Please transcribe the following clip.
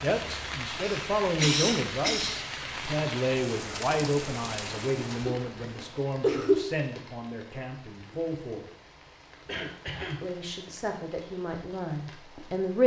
Yet, instead of following his own advice, Tad lay with wide open eyes, awaiting the moment when the storm should descend upon their camp in full force. The braves should suffer that he might learn, and the